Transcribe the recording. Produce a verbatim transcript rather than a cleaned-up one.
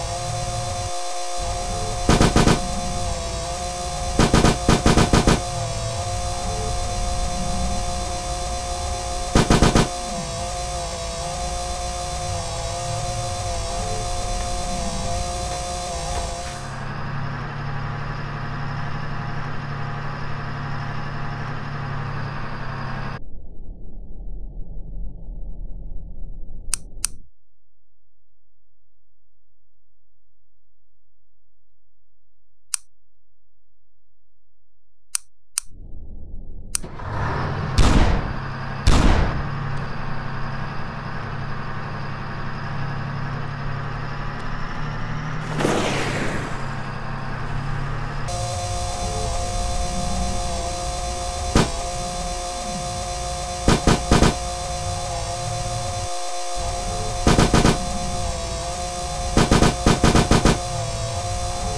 (no speech)